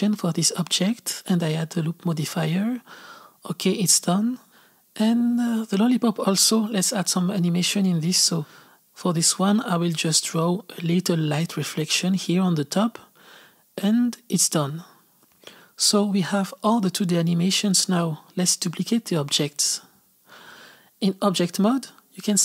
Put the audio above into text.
for this object, and I add the loop modifier. Okay, it's done. And the lollipop also, let's add some animation in this. So for this one, I will just draw a little light reflection here on the top, and it's done. So we have all the 2D animations now. Let's duplicate the objects. In object mode, you can